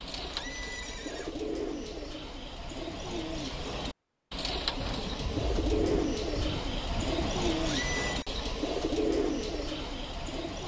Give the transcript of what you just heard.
(no speech)